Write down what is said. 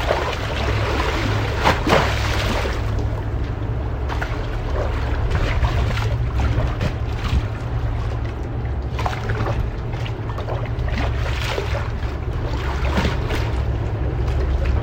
(no speech)